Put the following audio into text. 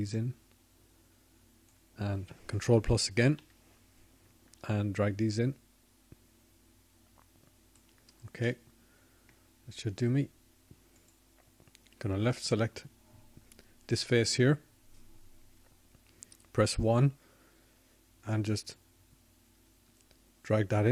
these in, and Control plus again, and drag these in. Okay, that should do me. Gonna left select this face here, press 1 and just drag that in.